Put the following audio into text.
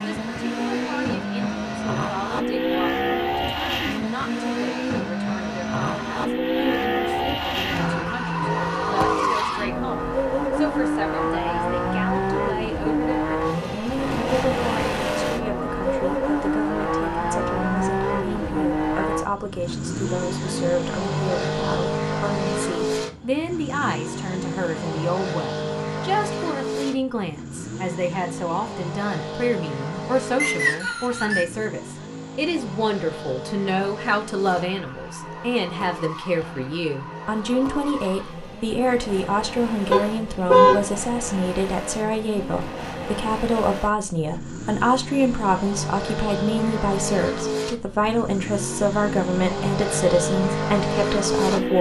This particular party is intimacy with all dig water and not to wait for the return of their comrades who in pursuit of the two countries left to go straight home. So for several days they galloped away over the river. History of the country that the government take considered as an immediate view of its obligations to those who served on the field of battle or in the sea. Then the eyes turned to hers in the old way, just for a fleeting glance, as they had so often done at prayer meeting, or sociable, or Sunday service. It is wonderful to know how to love animals, and have them care for you. On June 28, the heir to the Austro-Hungarian throne was assassinated at Sarajevo, the capital of Bosnia, an Austrian province occupied mainly by Serbs, to the vital interests of our government and its citizens, and kept us out of war.